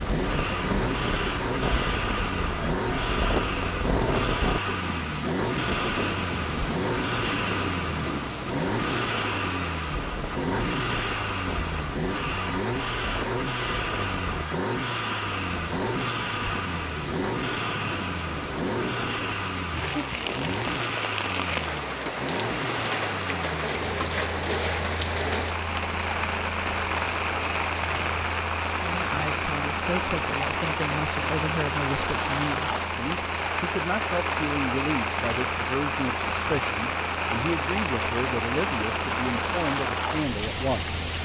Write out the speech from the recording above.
So quickly, I think they must have overheard my whispered command. He could not help feeling relieved by this diversion of suspicion, and he agreed with her that Olivia should be informed of the scandal at once.